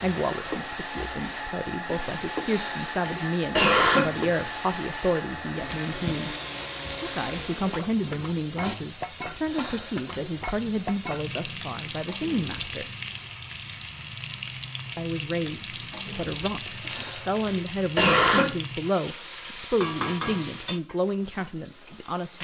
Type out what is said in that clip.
Magua was conspicuous in this party, both by his fierce and savage mien, and by the air of haughty authority he yet maintained. Hawkeye, who comprehended their meaning glances, turned and perceived that his party had been followed thus far by the singing master. I was raised, but a rock, which fell on the head of one of the fugitives below, exposed the indignant and glowing countenance of the honest